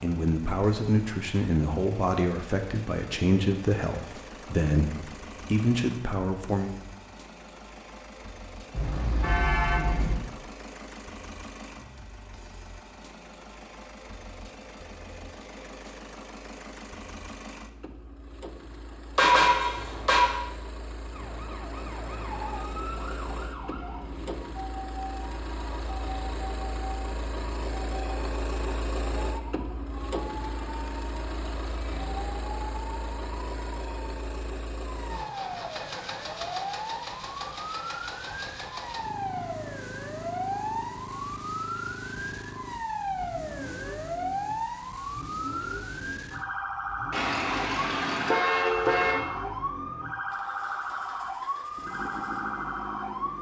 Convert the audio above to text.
And when the powers of nutrition in the whole body are affected by a change of the health, then, even should the power of forming